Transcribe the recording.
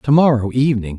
Tomorrow evening,